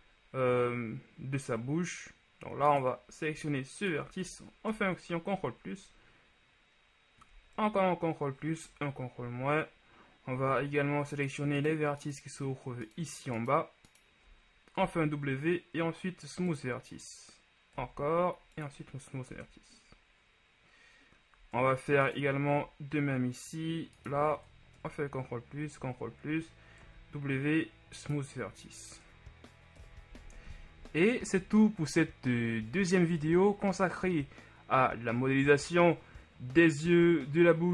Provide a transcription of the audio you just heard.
de sa bouche. Donc là, on va sélectionner ce vertice. On fait aussi un CTRL plus. Encore un CTRL plus, un CTRL moins. On va également sélectionner les vertices qui se retrouvent ici en bas. On fait un W et ensuite Smooth Vertice. Encore et ensuite un Smooth Vertice. On va faire également de même ici. Là, on fait CTRL plus, W, Smooth Vertice. Et c'est tout pour cette deuxième vidéo consacrée à la modélisation des yeux, de la bouche.